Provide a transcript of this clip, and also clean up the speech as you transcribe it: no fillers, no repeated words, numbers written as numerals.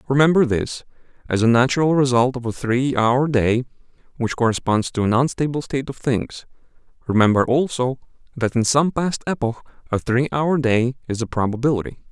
Remember this, as a natural result of a 3-hour day, which corresponds to an unstable state of things. Remember also that in some past epoch, a 3-hour day is a probability.